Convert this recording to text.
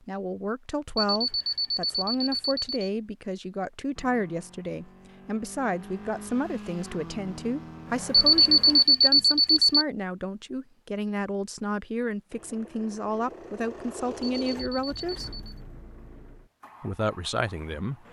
Now we'll work till 12. That's long enough for today because you got too tired yesterday. And besides, we've got some other things to attend to. I suppose you think you've done something smart now, don't you? Getting that old snob here and fixing things all up without consulting any of your relatives? Without reciting them,